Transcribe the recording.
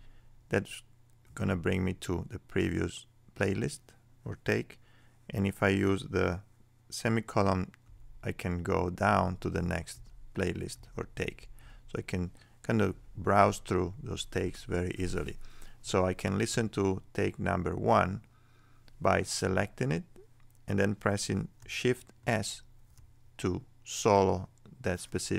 That's gonna bring me to the previous playlist or take. And if I use the semicolon, I can go down to the next playlist or take. So I can kind of browse through those takes very easily. So I can listen to take number 1 by selecting it and then pressing Shift S to solo that specific